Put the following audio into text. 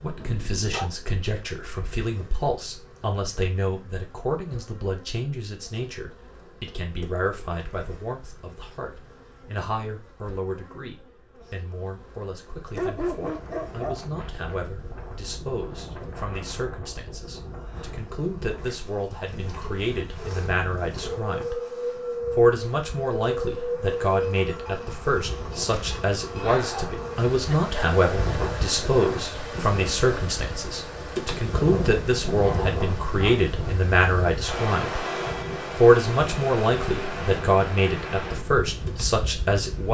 What can physicians conjecture from feeling the pulse, unless they know that according as the blood changes its nature, it can be rarefied by the warmth of the heart, in a higher or lower degree, and more or less quickly than before? I was not, however, disposed, from these circumstances, to conclude that this world had been created in the manner I described; for it is much more likely that God made it at the first such as it was to be. I was not, however, disposed, from these circumstances, to conclude that this world had been created in the manner I described; for it is much more likely that God made it at the first such as it was